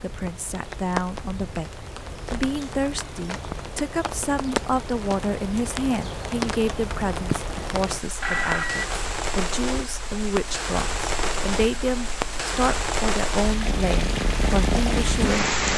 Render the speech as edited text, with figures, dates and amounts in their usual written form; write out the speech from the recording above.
The prince sat down on the bank. Being thirsty, took up some of the water in his hand. He gave them presents of horses and elephants, and jewels and rich cloths, and bade them start for their own land from the shore